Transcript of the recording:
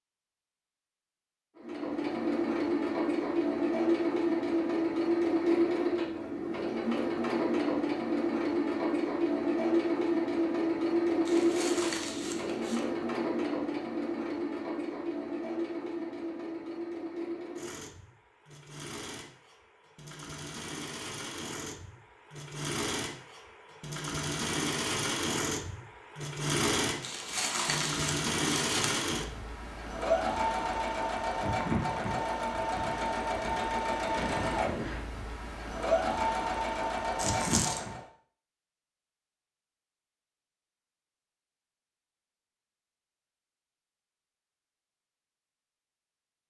(no speech)